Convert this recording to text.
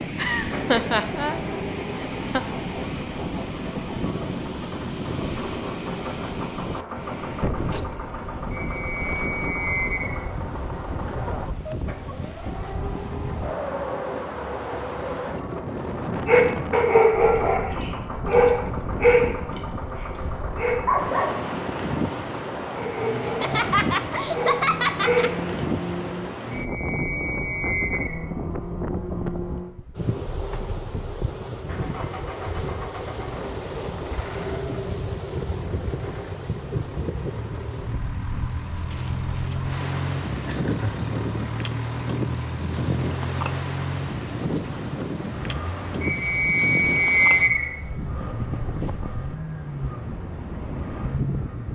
(no speech)